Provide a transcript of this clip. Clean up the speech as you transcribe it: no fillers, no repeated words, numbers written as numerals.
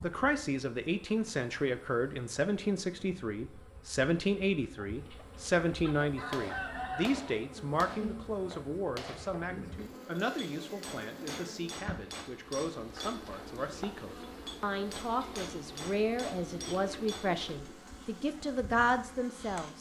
The crises of the 18th century occurred in 1763, 1783, 1793. These dates marking the close of wars of some magnitude. Another useful plant is the sea cabbage, which grows on some parts of our seacoast. Fine talk was as rare as it was refreshing, the gift of the gods themselves.